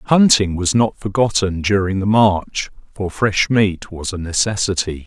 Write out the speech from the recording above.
Hunting was not forgotten during the march, for fresh meat was a necessity.